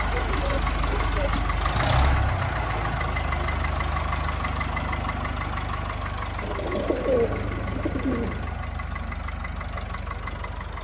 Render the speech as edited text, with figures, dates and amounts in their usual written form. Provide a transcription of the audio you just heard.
(no speech)